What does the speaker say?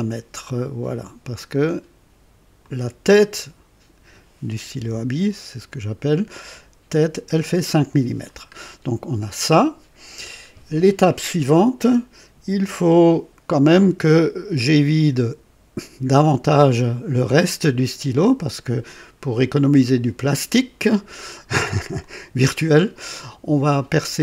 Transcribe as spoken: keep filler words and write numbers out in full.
mettre, voilà, parce que la tête du stylo à billes, c'est ce que j'appelle tête, elle fait cinq millimètres. Donc on a ça. L'étape suivante, il faut quand même que j'évide davantage le reste du stylo, parce que pour économiser du plastique virtuel, on va percer